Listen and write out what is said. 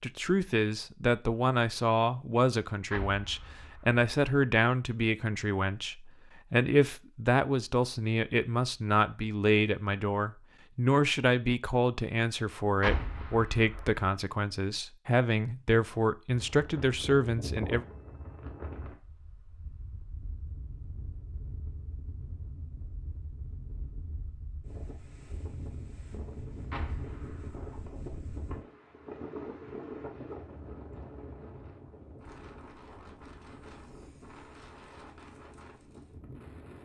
The truth is that the one I saw was a country wench, and I set her down to be a country wench. And if that was Dulcinea, it must not be laid at my door, nor should I be called to answer for it, or take the consequences, having, therefore, instructed their servants in every...